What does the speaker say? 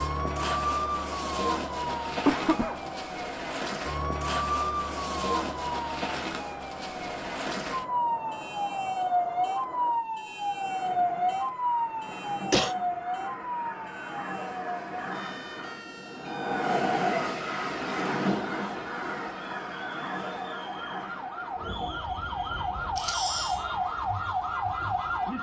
(no speech)